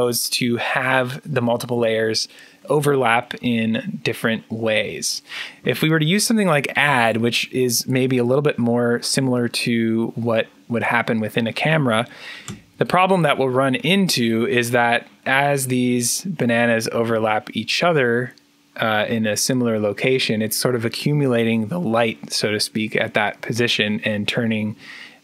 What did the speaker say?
to have the multiple layers overlap in different ways. If we were to use something like add, which is maybe a little bit more similar to what would happen within a camera, the problem that we'll run into is that as these bananas overlap each other in a similar location, it's sort of accumulating the light, so to speak, at that position and turning